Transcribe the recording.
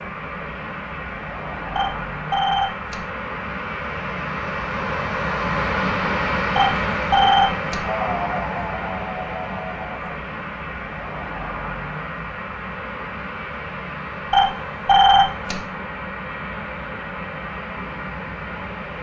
(no speech)